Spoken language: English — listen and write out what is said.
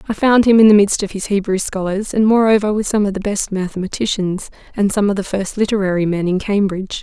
I found him in the midst of his Hebrew scholars, and moreover with some of the best mathematicians and some of the first literary men in Cambridge.